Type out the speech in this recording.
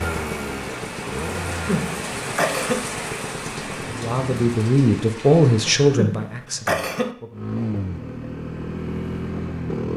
Rather be bereaved of all his children by accident.